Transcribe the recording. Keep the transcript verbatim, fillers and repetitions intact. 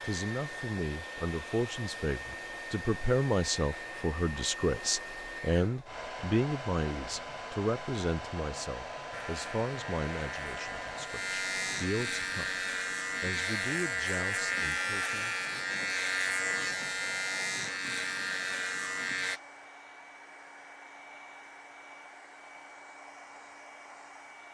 'Tis enough for me, under fortune's favour, to prepare myself for her disgrace, and, being at my ease, to represent to myself, as far as my imagination can stretch, the ill to come, as we do at jousts and tokens.